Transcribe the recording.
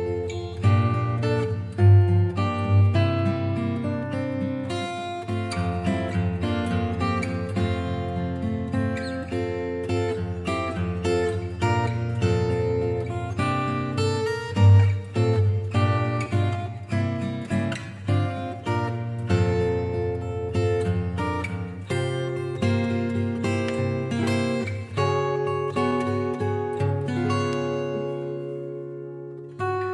(no speech)